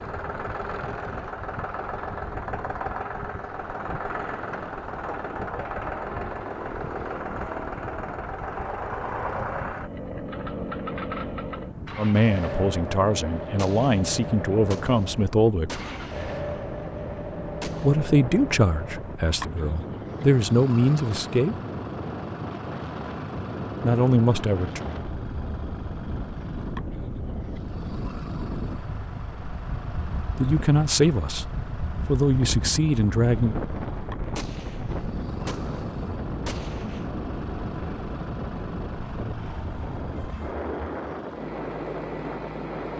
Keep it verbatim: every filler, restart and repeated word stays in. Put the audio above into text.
A man opposing Tarzan and a lion seeking to overcome Smith Oldwick. "What if they do charge?" asked the girl. "There is no means of escape?" "Not only must I return..." "But you cannot save us, for though you succeed in dragging..."